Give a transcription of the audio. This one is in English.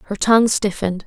Her tongue stiffened.